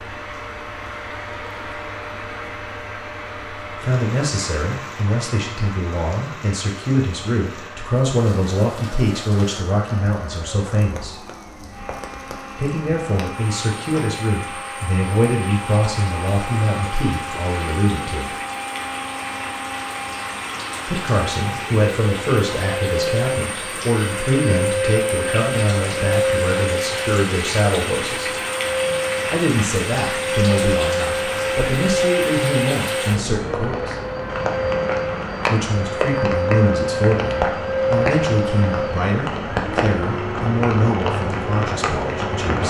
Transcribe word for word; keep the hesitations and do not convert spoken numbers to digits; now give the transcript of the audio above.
Found it necessary, unless they should take a long and circuitous route to cross one of those lofty peaks for which the Rocky Mountains are so famous. Taking therefore a circuitous route, they avoided recrossing the lofty mountain peak already alluded to. Kit Carson, who had from the first acted as captain, ordered three men to take the recovering animals back to where they had secured their saddle horses. I didn't say that, the Mobile not, but the mystery is known in certain quarters, which most frequently ruins its footing, and eventually came out brighter, clearer, and more noble for the conscious knowledge which he received.